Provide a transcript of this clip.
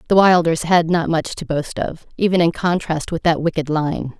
The Wilders had not much to boast of, even in contrast with that wicked line.